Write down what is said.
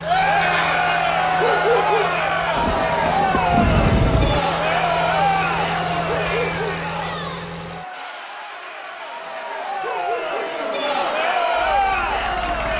(no speech)